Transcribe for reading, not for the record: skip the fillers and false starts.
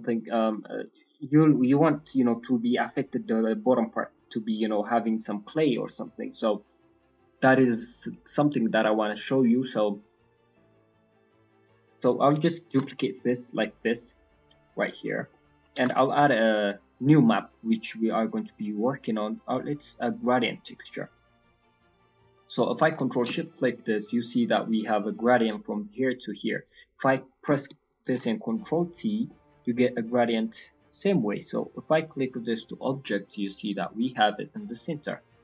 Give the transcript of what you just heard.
think you want to be affected the bottom part to be having some clay or something. So that is something that I want to show you. So I'll just duplicate this like this right here, and I'll add a new map which we are going to be working on. It's a gradient texture. So if I control shift click this, you see that we have a gradient from here to here. If I press this and control T, you get a gradient same way. So if I click this to object, you see that we have it in the center.